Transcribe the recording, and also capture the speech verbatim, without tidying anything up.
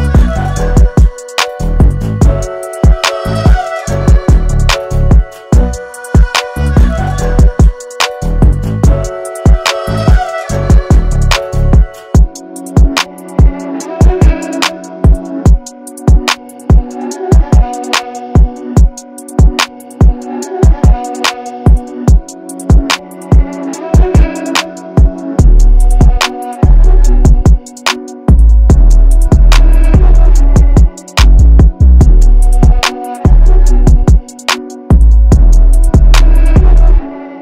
(no speech)